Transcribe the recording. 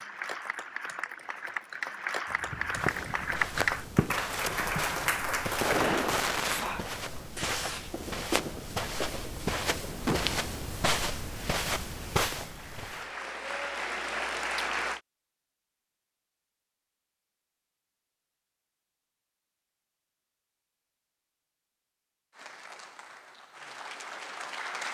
(no speech)